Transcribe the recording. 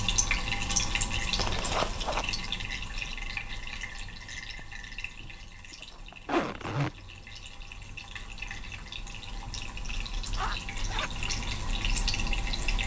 (no speech)